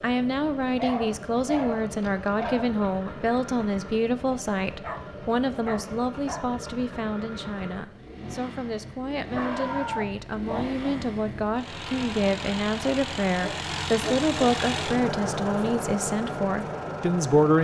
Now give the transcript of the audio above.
I am now writing these closing words in our God-given home, built on this beautiful site, one of the most lovely spots to be found in China. So from this quiet mountain retreat, a monument of what God can give in answer to prayer, this little book of prayer testimonies is sent forth. Bordering